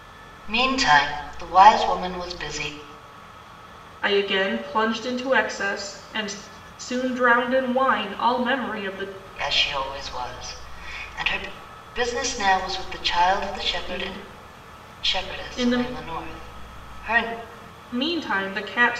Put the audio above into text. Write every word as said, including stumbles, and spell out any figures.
Meantime, the wise woman was busy. I again plunged into excess, and soon drowned in wine all memory of the... As she always was. And her business now was with the child of the shepherd and shepherdess in the, in the north. Her... Meantime, the cat